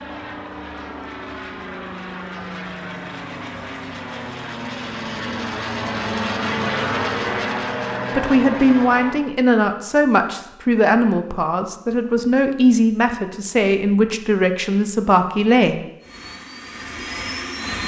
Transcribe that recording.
But we had been winding in and out so much through the animal paths that it was no easy matter to say in which direction the Sabaki lay.